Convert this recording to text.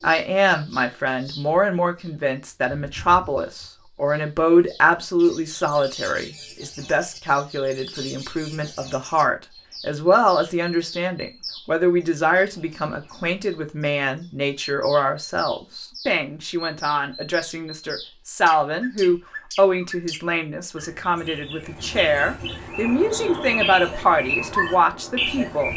I am, my friend, more and more convinced that a metropolis, or an abode absolutely solitary, is the best calculated for the improvement of the heart, as well as the understanding, whether we desire to become acquainted with man, nature, or ourselves. Bing, she went on, addressing Mr. Salvin, who, owing to his lameness, was accommodated with a chair. The amusing thing about a party is to watch the people.